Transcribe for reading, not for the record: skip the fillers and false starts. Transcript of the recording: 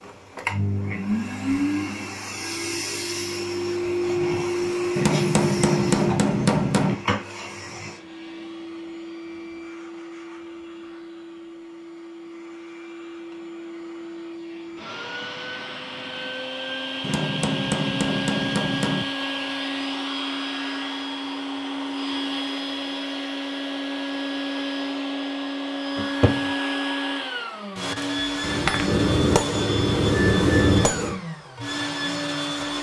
(no speech)